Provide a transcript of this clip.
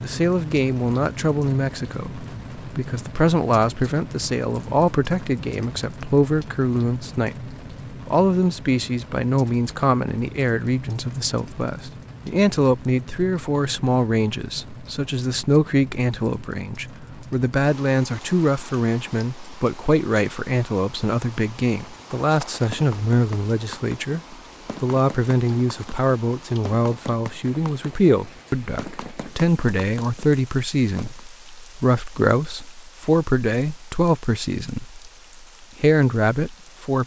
The sale of game will not trouble New Mexico, because the present laws prevent the sale of all protected game except plover, curlew, and snipe, all of them species by no means common in the arid regions of the Southwest. The antelope need 3 or 4 small ranges, such as the Snow Creek Antelope Range, where the badlands are too rough for ranchmen, but quite right for antelopes and other big game. The last session of the Maryland legislature, the law preventing use of powerboats in wildfowl shooting was repealed. Wood duck, 10 per day or 30 per season. Ruffed grouse, 4 per day, 12 per season. Hare and rabbit, 4